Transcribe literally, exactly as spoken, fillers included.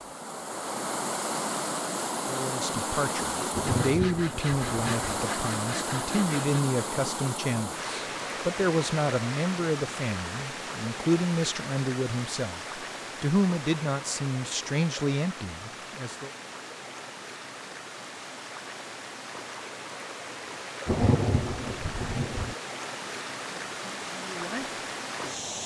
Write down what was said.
Departure, the daily routine of life at the Pines continued in the accustomed channel, but there was not a member of the family, including Mister Underwood himself, to whom it did not seem strangely empty, as though